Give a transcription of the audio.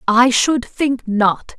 I should think not.